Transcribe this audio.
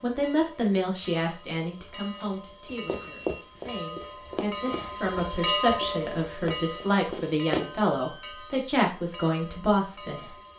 When they left the mill she asked Annie to come home to tea with her, saying, as if from a perception of her dislike for the young fellow, that Jack was going to Boston.